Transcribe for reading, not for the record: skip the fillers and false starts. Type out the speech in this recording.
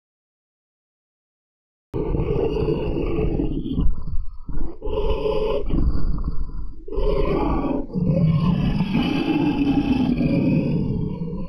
(no speech)